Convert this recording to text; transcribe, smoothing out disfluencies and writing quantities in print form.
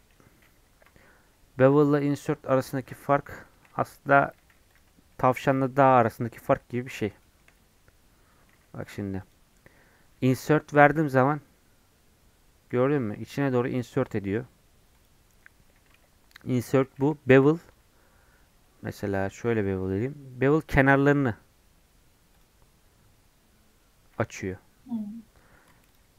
Bevel ile insert arasındaki fark aslında tavşanla dağ arasındaki fark gibi bir şey. Bak şimdi. Insert verdiğim zaman gördün mü? İçine doğru insert ediyor. Insert bu. Bevel mesela şöyle bevel edeyim. Bevel kenarlarını açıyor.